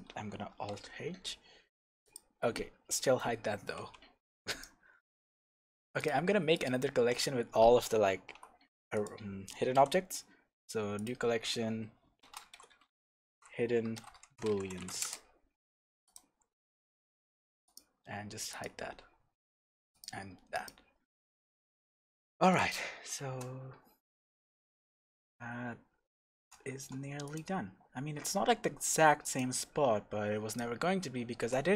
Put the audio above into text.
I'm gonna Alt-H. Okay, still hide that though. Okay, I'm gonna make another collection with all of the like hidden objects. So new collection, hidden booleans, and just hide that and that. All right, so that is nearly done. I mean, it's not like the exact same spot, but it was never going to be because I didn't